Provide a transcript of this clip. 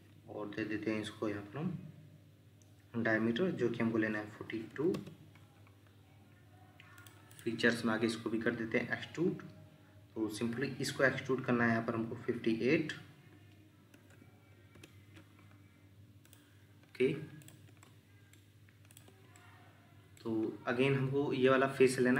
और दे देते हैं इसको यहाँ पर हम डायमीटर, जो कि हमको लेना है 42। फीचर्स में आगे इसको भी कर देते हैं एक्सट्रूड, तो सिंपली इसको एक्सट्रूड करना है यहाँ पर हमको 58। ओके, तो अगेन हमको ये वाला फेस लेना